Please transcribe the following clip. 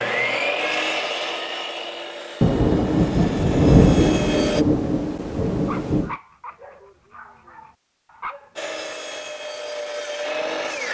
(no speech)